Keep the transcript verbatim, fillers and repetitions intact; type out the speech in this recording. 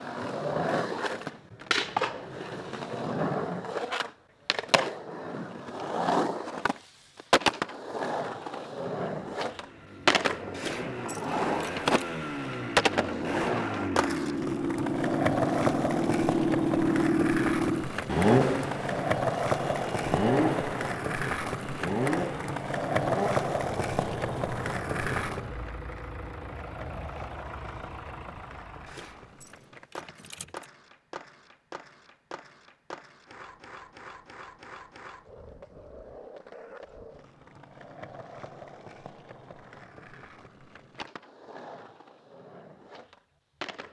(no speech)